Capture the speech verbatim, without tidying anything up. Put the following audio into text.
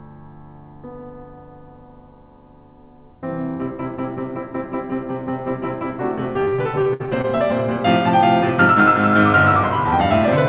(no speech)